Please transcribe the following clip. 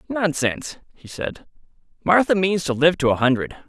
"Nonsense," he said. "Martha means to live to 100.